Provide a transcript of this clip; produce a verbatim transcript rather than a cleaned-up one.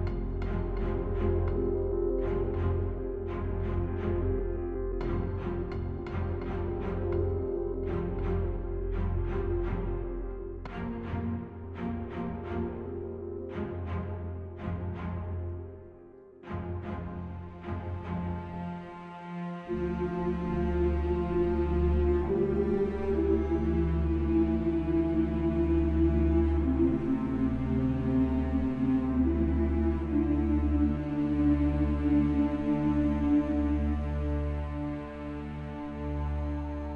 (no speech)